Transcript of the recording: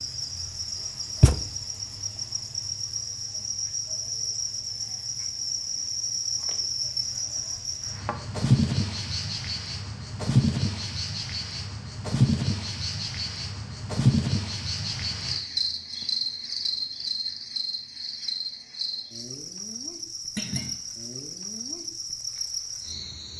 (no speech)